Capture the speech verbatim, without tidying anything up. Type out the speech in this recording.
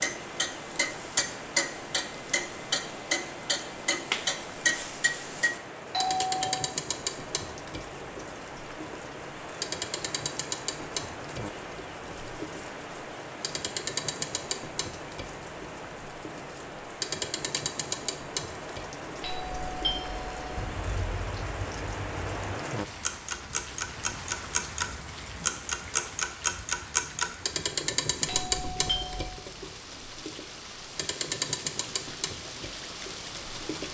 (no speech)